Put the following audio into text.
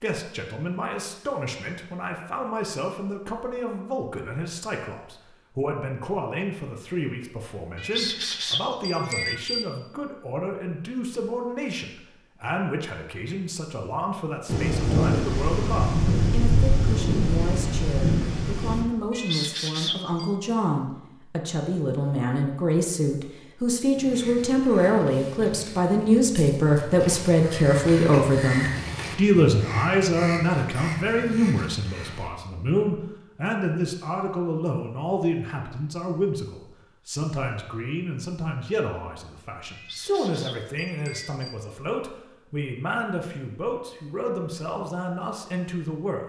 Guess, gentlemen, my astonishment when I found myself in the company of Vulcan and his Cyclops, who had been quarreling for the 3 weeks before mentioned about the observation of good order and due subordination, and which had occasioned such alarms for that space of time in the world above. In a thick-cushioned Morris chair, reclining the motionless form of Uncle John, a chubby little man in a gray suit, whose features were temporarily eclipsed by the newspaper that was spread carefully over them. Dealers in eyes are on that account very numerous in most parts of the moon, and in this article alone all the inhabitants are whimsical. Sometimes green and sometimes yellow eyes are the fashion. Soon as everything in his stomach was afloat, we manned a few boats who rowed themselves and us into the world.